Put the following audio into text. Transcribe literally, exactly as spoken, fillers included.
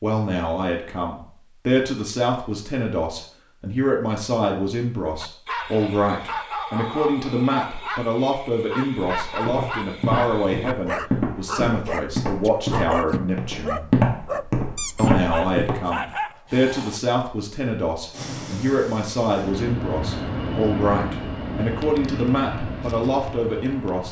Well now, I had come. There to the south was Tenedos, and here at my side was Imbros. All right, and according to the map, but aloft over Imbros, aloft in a faraway heaven, was Samothrace, the watchtower of Neptune. Well now, I had come. There to the south was Tenedos, and here at my side was Imbros. All right, and according to the map, but aloft over Imbros,